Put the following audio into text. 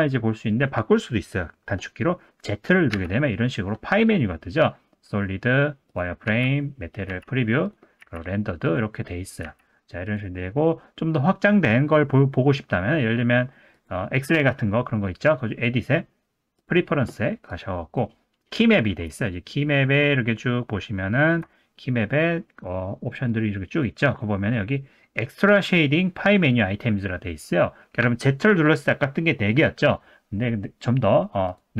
사이즈 볼 수 있는데 바꿀 수도 있어요. 단축키로 Z를 누르게 되면 이런 식으로 파일 메뉴가 뜨죠. 솔리드, 와이어프레임, 메테리얼 프리뷰, 그리고 렌더드 이렇게 돼 있어요. 자, 이런 식으로 되고 좀 더 확장된 걸 보고 싶다면 예를 들면 엑스레이 같은 거 그런 거 있죠. 그 에딧에 프리퍼런스에 가셔갖고 키맵이 돼 있어요. 이제 키맵에 이렇게 쭉 보시면은 키맵에 옵션들이 이렇게 쭉 있죠. 그거 보면 여기 엑스트라 쉐이딩 파일 메뉴 아이템즈라 돼 있어요. 여러분 Z를 눌렀을 때 아까 뜬 게 4개였죠. 근데 좀 더